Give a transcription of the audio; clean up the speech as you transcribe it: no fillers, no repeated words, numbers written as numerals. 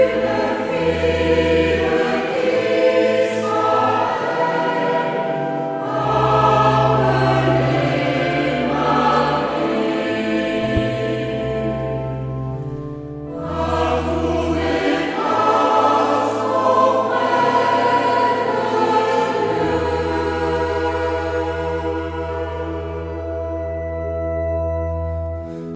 (no speech)